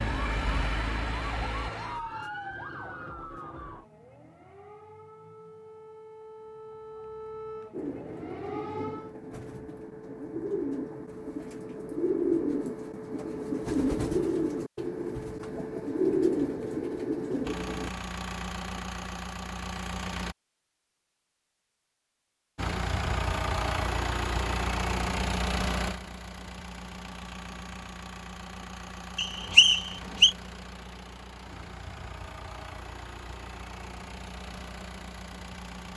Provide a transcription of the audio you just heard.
(no speech)